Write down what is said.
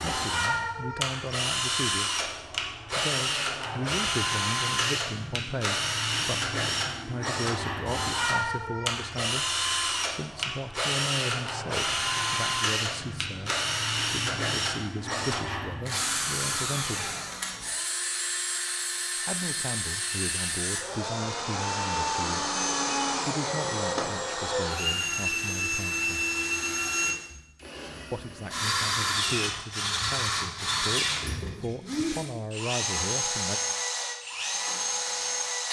We don't bother out of the studio. So we use this line when it's written on page, but by the grace of God, which passeth all understanding, since Bartolomeo himself, that brother soothsayer, did not receive his British brother, were prevented. Admiral Campbell, who is on board, desires to be no longer to you. He does not like much to stay here after my departure. What exactly has appeared to the neutrality of this port, for upon our arrival here from